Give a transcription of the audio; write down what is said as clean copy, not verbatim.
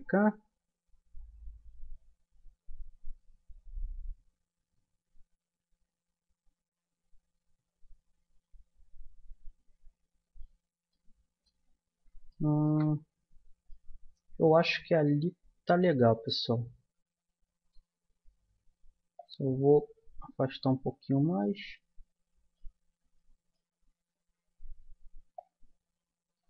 Cá. Eu acho que ali tá legal, pessoal. Só vou afastar um pouquinho mais.